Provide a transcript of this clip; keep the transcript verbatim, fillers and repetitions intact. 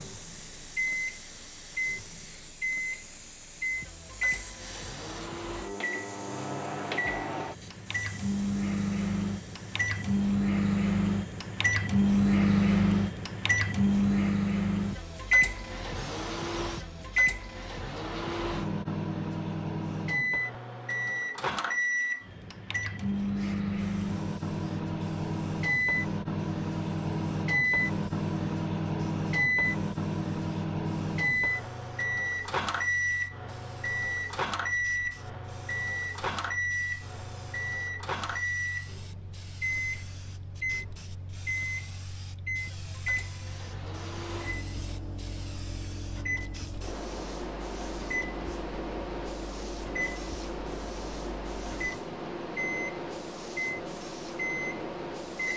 (no speech)